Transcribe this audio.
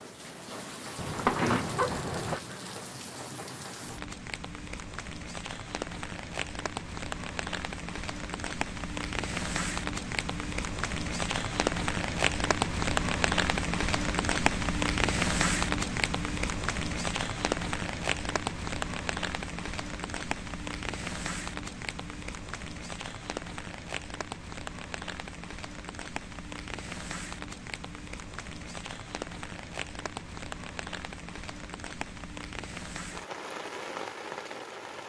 (no speech)